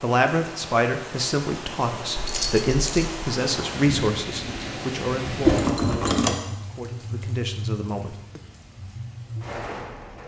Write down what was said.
The labyrinth spider has simply taught us that instinct possesses resources which are evolved according to the conditions of the moment.